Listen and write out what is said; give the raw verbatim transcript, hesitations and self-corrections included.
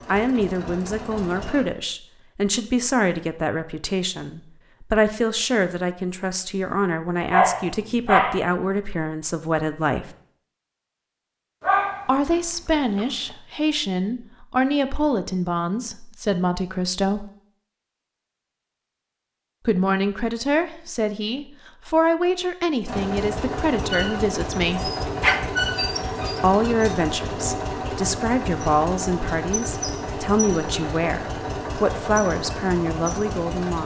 I am neither whimsical nor prudish, and should be sorry to get that reputation, but I feel sure that I can trust to your honor when I ask you to keep up the outward appearance of wedded life. Are they Spanish, Haitian, or Neapolitan bonds? Said Monte Cristo. Good morning, creditor, said he, for I wager anything it is the creditor who visits me. All your adventures. Describe your balls and parties. Tell me what you wear, what flowers crown your lovely golden locks.